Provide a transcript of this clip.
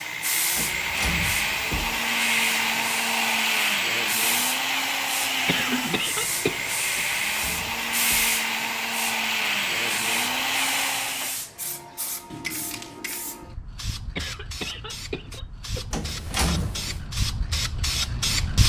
(no speech)